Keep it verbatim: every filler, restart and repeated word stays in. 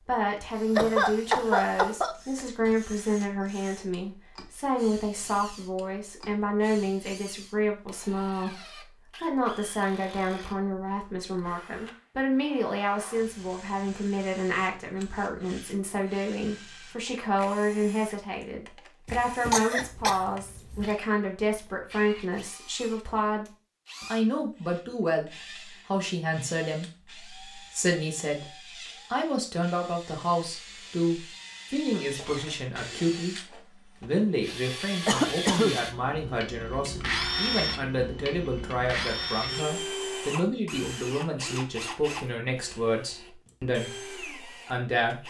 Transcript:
But having been a due to Rose, Missus Graham presented her hand to me, saying with a soft voice, and by no means a disagreeable smile, "Let not the sun go down upon your wrath, Miss Markham." But immediately I was sensible of having committed an act of impertinence in so doing, for she coloured and hesitated. But after a moment's pause, with a kind of desperate frankness, she replied, "I know but too well how she answered him." Sydney said, "I was turned out of the house to..." Feeling his position acutely, Linley refrained from openly admiring her generosity, even under the terrible trial that wrung her. The nobility of the woman's nature spoke in her next words. Then, and there,